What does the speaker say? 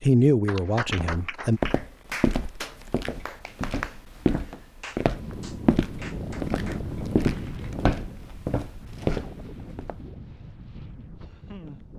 He knew we were watching him, and...